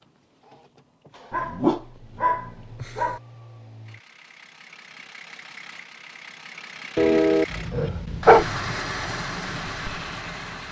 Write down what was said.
(no speech)